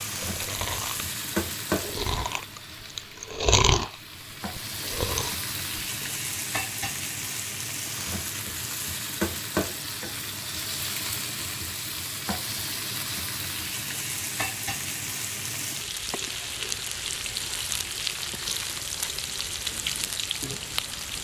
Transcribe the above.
(no speech)